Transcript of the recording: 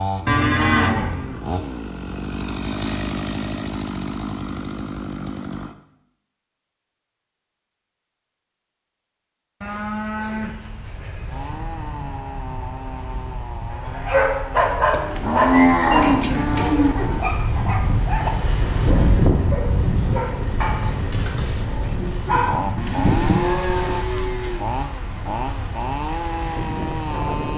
(no speech)